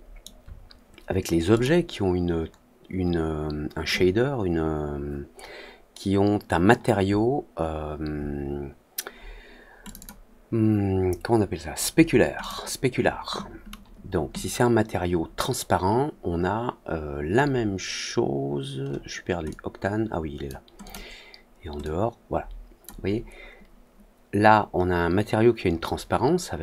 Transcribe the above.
avec les objets qui ont un shader, qui ont un matériau, comment on appelle ça, spéculaire. Donc si c'est un matériau transparent, on a la même chose. Je suis perdu. Octane, ah oui, il est là. Et en dehors, voilà. Vous voyez, là on a un matériau qui a une transparence avec